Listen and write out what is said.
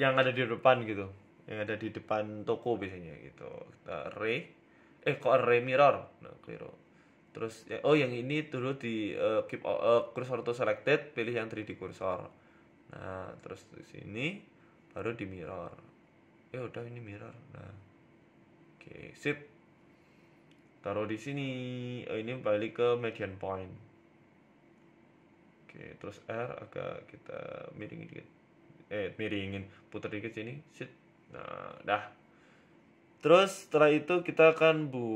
yang ada di depan gitu, yang ada di depan toko biasanya gitu. Kita array mirror, keliru. Terus yang ini dulu di keep cursor to selected, pilih yang 3D cursor. Nah, terus di sini baru di mirror. Udah ini mirror. Nah, oke, sip. Taruh di sini. Ini balik ke median point. Oke, terus R agak kita miringin dikit. Putar dikit sini. Sit. Nah, dah. Terus setelah itu kita akan